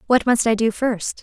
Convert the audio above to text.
What must I do first?